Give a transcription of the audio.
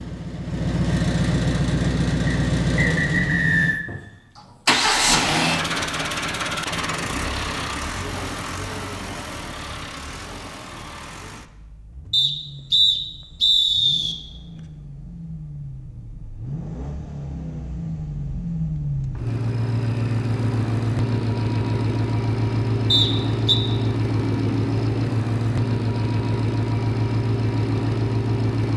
(no speech)